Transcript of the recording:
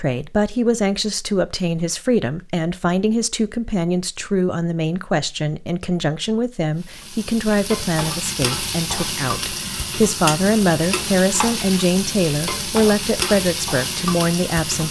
trade, but he was anxious to obtain his freedom, and finding his 2 companions true on the main question, in conjunction with them, he contrived a plan of escape and took out. His father and mother, Harrison and Jane Taylor, were left at Fredericksburg to mourn the absence